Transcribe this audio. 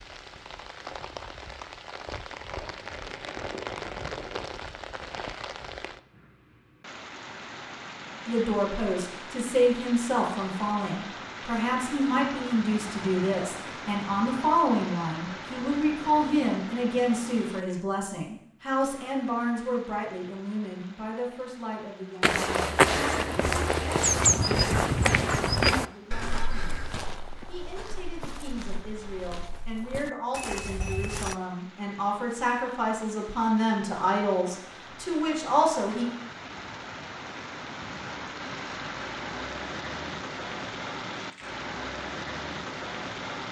Theodore posed to save himself from falling. Perhaps he might be induced to do this, and on the following one, he would recall him and again sue for his blessing. House and barns were brightly illumined by the first light of the young man. He imitated the kings of Israel and reared altars in Jerusalem and offered sacrifices upon them to idols, to which also he